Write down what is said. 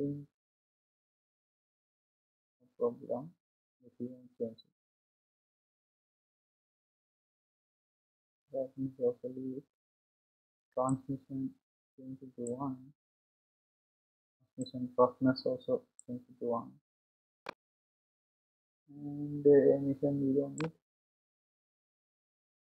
program if you want to change it. That means locally transmission change it to 1. Transmission roughness also change it to 1. And emission we don't need.